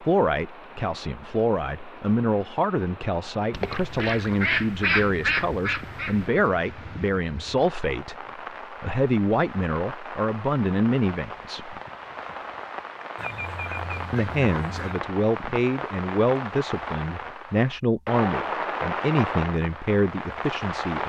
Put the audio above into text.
Fluorite, calcium fluoride, a mineral harder than calcite and crystallizing in cubes of various colors, and barite, barium sulfate, a heavy white mineral, are abundant in many veins. In the hands of its well-paid and well-disciplined National Army, and anything that impaired the efficiency